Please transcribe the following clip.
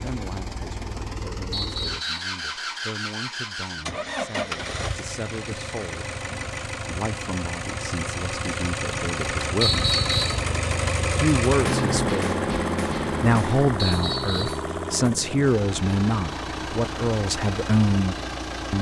Then the last place we went, where the monster was minded, where morn should dawn, to sever the soul, life from body, since let's begin to obey his will. Few words he spoke. Now hold thou, earth, since heroes know not what earls have owned